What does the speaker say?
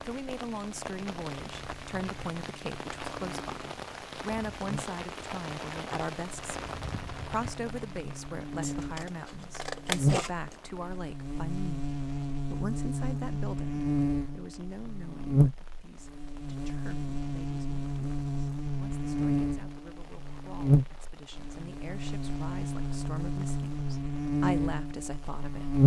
So we made a long skirting voyage, turned the point of the cape, which was close by, ran up one side of the triangle at our best speed, crossed over the base where it left the higher mountains, and stayed back to our lake by noon. But once inside that building, there was no knowing what these determined ladies were. Once the story gets out, the river will crawl with expeditions, and the airships rise like a storm of mosquitoes. I laughed as I thought of it.